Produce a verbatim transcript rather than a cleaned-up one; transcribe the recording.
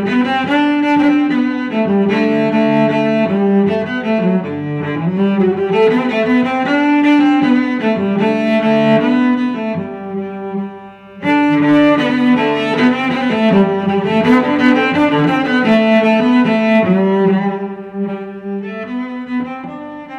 (no speech)